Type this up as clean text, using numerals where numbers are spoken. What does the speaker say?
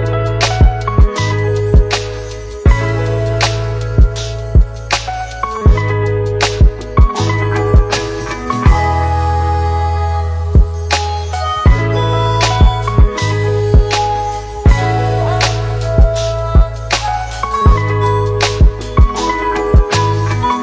(no speech)